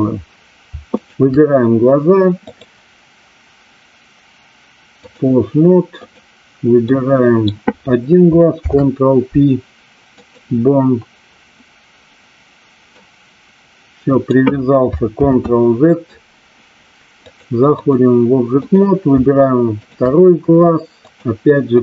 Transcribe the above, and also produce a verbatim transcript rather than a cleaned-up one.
Выбираем глаза, Force Mode, выбираем один глаз, контрол-P, Bone. Все, привязался, контрол-Z. Заходим в Object Mode, выбираем второй глаз, опять же